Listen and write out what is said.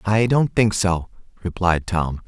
"I don't think so," replied Tom.